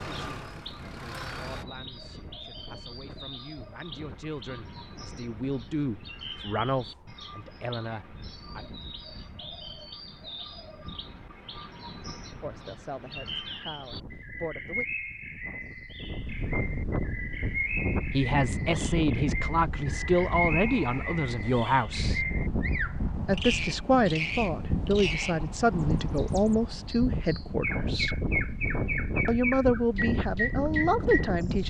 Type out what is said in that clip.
Lands should pass away from you and your children, as they will do Ranulf and Eleanor. Of course, they'll sell the heads of the cow and board up the witch. He has essayed his clerkly skill already on others of your house. At this disquieting thought, Billy decided suddenly to go almost to headquarters. Your mother will be having a lovely time teaching